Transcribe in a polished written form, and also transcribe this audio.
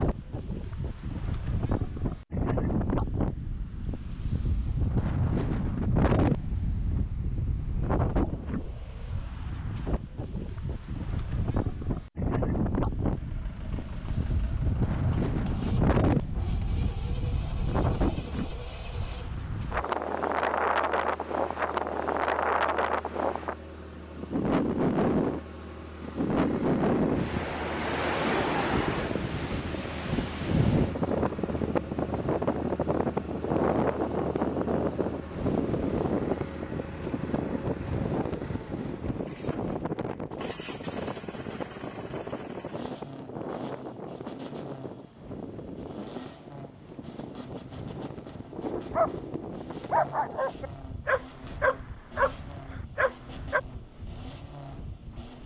(no speech)